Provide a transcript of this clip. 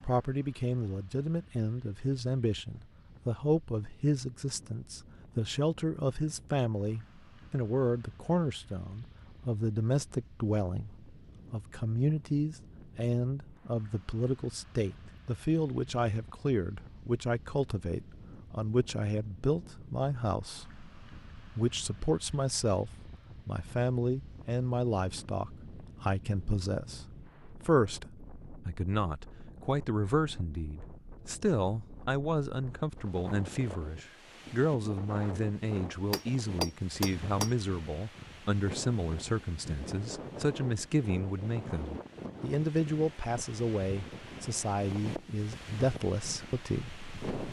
Property became the legitimate end of his ambition, the hope of his existence, the shelter of his family, in a word, the cornerstone of the domestic dwelling, of communities, and of the political state. The field which I have cleared, which I cultivate, on which I have built my house, which supports myself, my family, and my livestock, I can possess. First, I could not. Quite the reverse indeed. Still, I was uncomfortable and feverish. Girls of my then age will easily conceive how miserable, under similar circumstances, such a misgiving would make them. The individual passes away. Society is deathless.